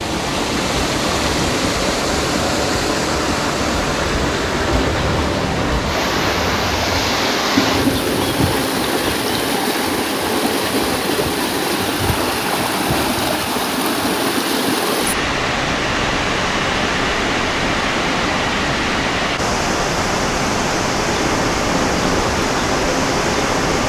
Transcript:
(no speech)